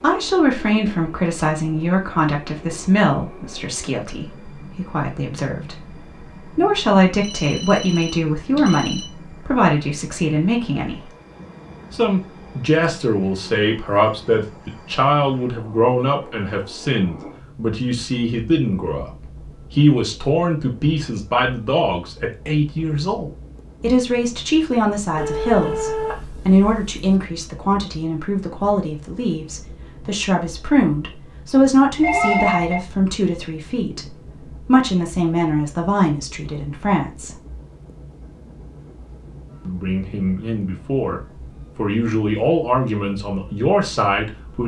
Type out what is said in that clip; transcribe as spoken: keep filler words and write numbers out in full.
"I shall refrain from criticizing your conduct of this mill, Mister Skeelty," he quietly observed. "Nor shall I dictate what you may do with your money, provided you succeed in making any." Some jester will say perhaps that the child would have grown up and have sinned, but you see he didn't grow up. He was torn to pieces by the dogs at eight years old. "It is raised chiefly on the sides of hills, and in order to increase the quantity and improve the quality of the leaves, the shrub is pruned, so as not to exceed the height of from two to three feet, much in the same manner as the vine is treated in France." Bring him in before, for usually all arguments on your side